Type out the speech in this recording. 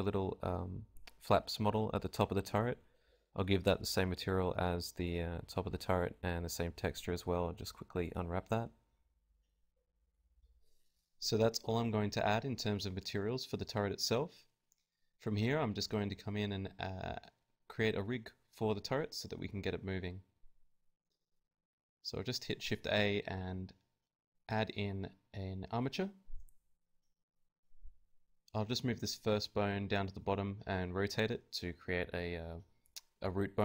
little flaps model at the top of the turret. I'll give that the same material as the top of the turret and the same texture as well. I'll just quickly unwrap that. So that's all I'm going to add in terms of materials for the turret itself. From here I'm just going to come in and create a rig for the turret so that we can get it moving. So I'll just hit Shift A and add in an armature. I'll just move this first bone down to the bottom and rotate it to create a root bone